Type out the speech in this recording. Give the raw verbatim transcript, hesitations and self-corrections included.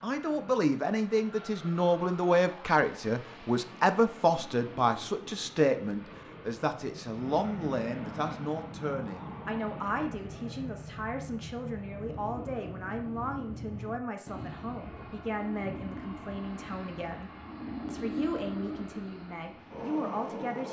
I don't believe anything that is noble in the way of character was ever fostered by such a statement as that it's a long lane that has no turning. I know I do, teaching those tiresome children nearly all day when I'm longing to enjoy myself at home, began Meg in the complaining tone again. As for you, Amy, continued Meg, you are altogether